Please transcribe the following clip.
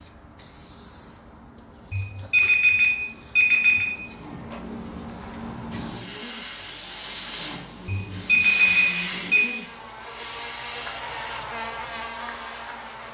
(no speech)